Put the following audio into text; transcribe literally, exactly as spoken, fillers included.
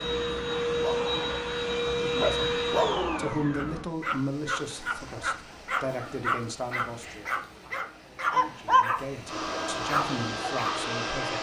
to whom the little malicious thrust directed against Anne of Austria. Gaiety, to gentlemen in France and perfect